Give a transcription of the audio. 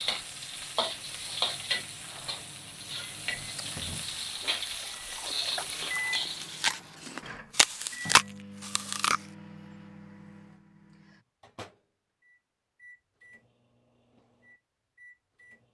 (no speech)